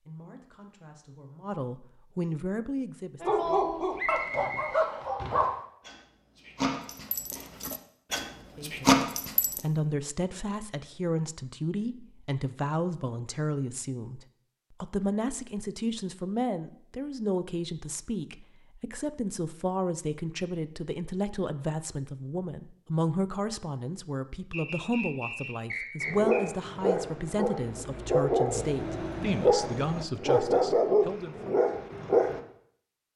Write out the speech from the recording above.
In marked contrast to her model, who invariably exhibits and under steadfast adherence to duty and to vows voluntarily assumed. Of the monastic institutions for men, there is no occasion to speak, except insofar as they contributed to the intellectual advancement of woman. Among her correspondents were people of the humble walks of life, as well as the highest representatives of church and state. Themis, the goddess of justice, held in